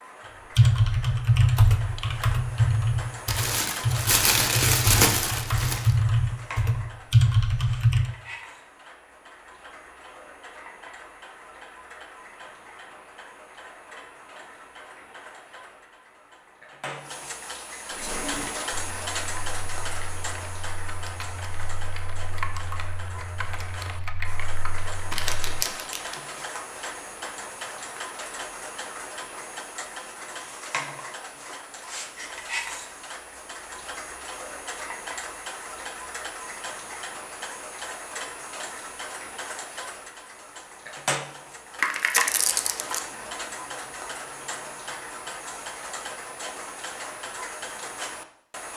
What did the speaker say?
(no speech)